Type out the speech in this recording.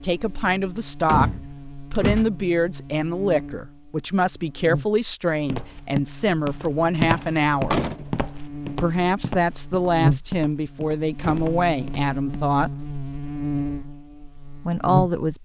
Take a pint of the stock, put in the beards and the liquor, which must be carefully strained, and simmer for 1/2 hour. Perhaps that's the last hymn before they come away, Adam thought. When all that was